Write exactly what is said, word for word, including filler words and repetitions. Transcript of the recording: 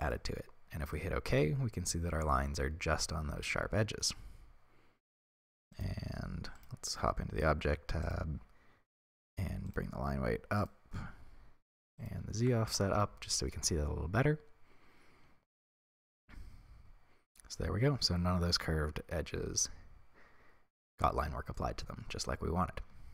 added to it. And if we hit OK, we can see that our lines are just on those sharp edges. And let's hop into the Object tab and bring the line weight up and the Z offset up just so we can see that a little better. So there we go. So none of those curved edges got line work applied to them, just like we wanted.